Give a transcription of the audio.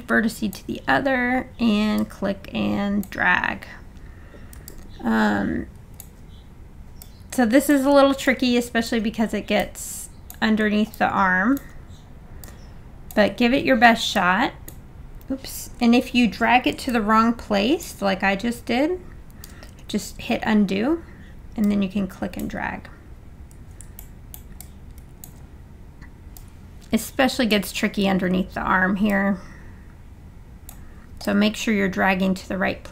vertice to the other and click and drag. So this is a little tricky, especially because it gets underneath the arm, but give it your best shot. Oops. And if you drag it to the wrong place, like I just did, just hit undo, and then you can click and drag. Especially gets tricky underneath the arm here. So make sure you're dragging to the right place.